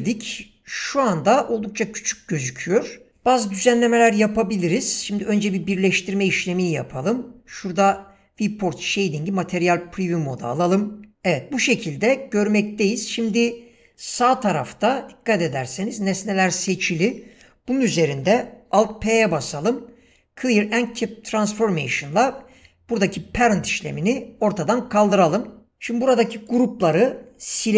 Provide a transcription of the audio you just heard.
dedik. Şu anda oldukça küçük gözüküyor. Bazı düzenlemeler yapabiliriz. Şimdi önce bir birleştirme işlemini yapalım. Şurada Viewport Shading'i Material Preview moda alalım. Evet, bu şekilde görmekteyiz. Şimdi sağ tarafta dikkat ederseniz nesneler seçili. Bunun üzerinde Alt P'ye basalım. Clear and Keep Transformation'la buradaki parent işlemini ortadan kaldıralım. Şimdi buradaki grupları silelim.